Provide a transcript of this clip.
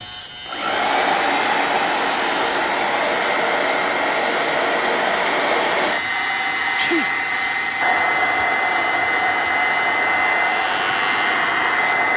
(no speech)